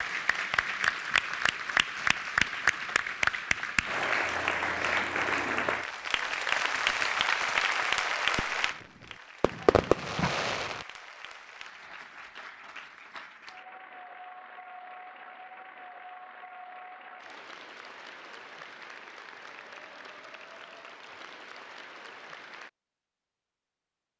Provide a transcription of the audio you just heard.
(no speech)